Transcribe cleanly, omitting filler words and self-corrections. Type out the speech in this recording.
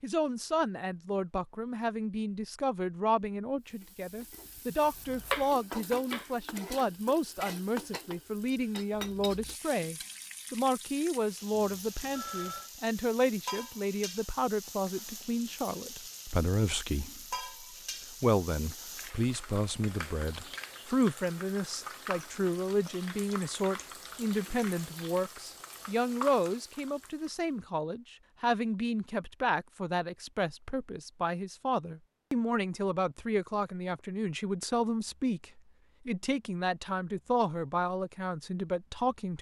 His own son and Lord Buckram having been discovered robbing an orchard together, the doctor flogged his own flesh and blood most unmercifully for leading the young lord astray. The Marquis was Lord of the Pantry, and her ladyship Lady of the Powder-Closet to Queen Charlotte. Paderewski. Well then, please pass me the bread. True friendliness, like true religion, being in a sort independent of works. Young Rose came up to the same college, having been kept back for that express purpose by his father. Every morning till about 3 o'clock in the afternoon she would seldom speak, it taking that time to thaw her by all accounts into but talking